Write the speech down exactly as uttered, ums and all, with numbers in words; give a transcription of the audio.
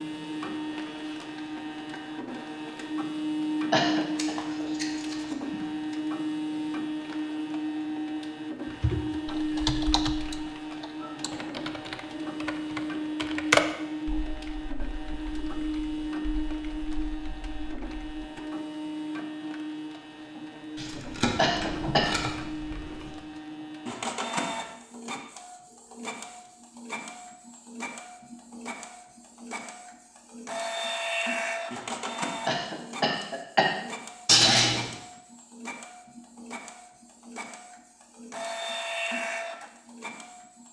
(no speech)